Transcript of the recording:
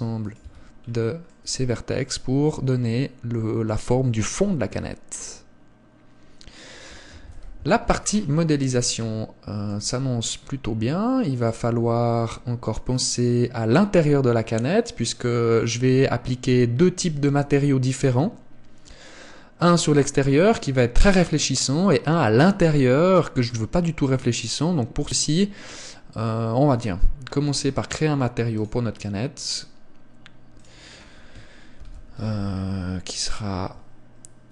l'ensemble de ces vertex pour donner la forme du fond de la canette. La partie modélisation s'annonce plutôt bien. Il va falloir encore penser à l'intérieur de la canette puisque je vais appliquer deux types de matériaux différents. Un sur l'extérieur qui va être très réfléchissant et un à l'intérieur que je ne veux pas du tout réfléchissant. Donc pour ceci, on va dire commencer par créer un matériau pour notre canette qui sera